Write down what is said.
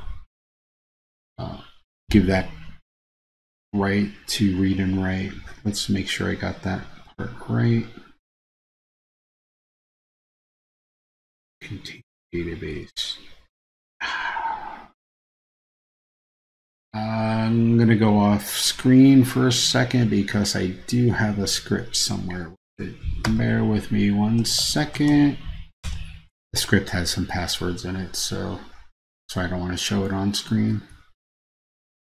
give that right to read and write. Let's make sure I got that part right. Contain database. I'm going to go off screen for a second because I do have a script somewhere with it. Bear with me 1 second. The script has some passwords in it, so I don't want to show it on screen.